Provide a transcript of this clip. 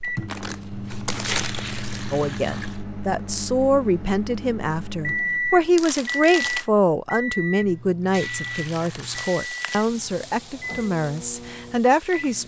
Oh, again, that sore repented him after, for he was a great foe unto many good knights of King Arthur's court. Down Sir Ector de Maris, and after he